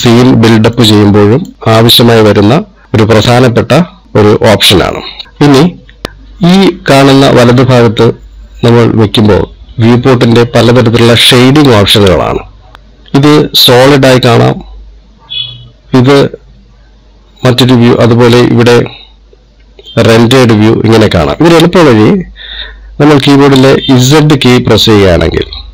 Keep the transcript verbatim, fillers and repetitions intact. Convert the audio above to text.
Seal build-up ചെയ്യുമ്പോഴും ആവശ്യമായി വരുന്ന ഒരു പ്രധാനപ്പെട്ട ഒരു ഓപ്ഷനാണ്. ഇനി ഈ കാണുന്ന വലതുഭാഗത്ത് നമ്മൾ വെക്കുമ്പോൾ വ്യൂ പോർട്ടിന്റെ പലതരത്തിലുള്ള ഷെയ്ഡിംഗ് ഓപ്ഷനുകളാണ്. ഇത് സോളിഡായി കാണാം, ഇത് മറ്റൊരു വ്യൂ, അതുപോലെ ഇവിടെ റെൻഡേർഡ് വ്യൂ ഇങ്ങനെ കാണാം. ഇതിന് എളുപ്പ വഴി നമ്മൾ കീബോർഡിലെ ഇസഡ് കീ പ്രസ് ചെയ്യുകയാണെങ്കിൽ